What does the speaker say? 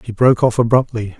He broke off abruptly,